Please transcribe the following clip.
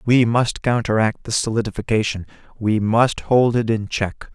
We must counteract the solidification. We must hold it in check.